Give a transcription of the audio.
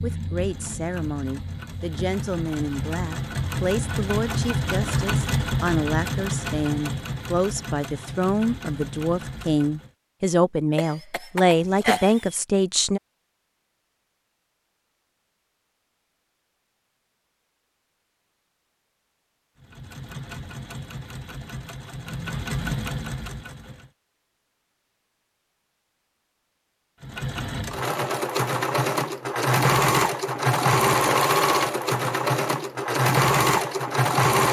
With great ceremony, the gentleman in black placed the Lord Chief Justice on a lacquer stand close by the throne of the Dwarf King. His open mail lay like a bank of stage snow.